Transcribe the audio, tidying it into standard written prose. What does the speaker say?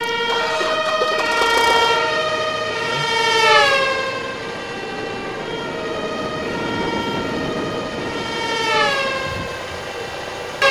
(no speech)